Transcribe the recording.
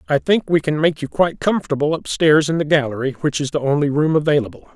I think we can make you quite comfortable upstairs in the gallery, which is the only room available.